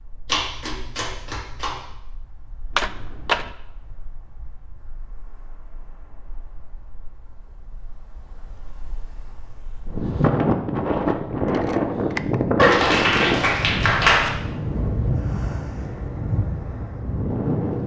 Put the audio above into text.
(no speech)